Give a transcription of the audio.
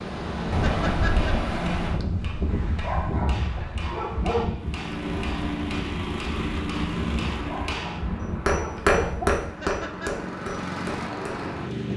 (no speech)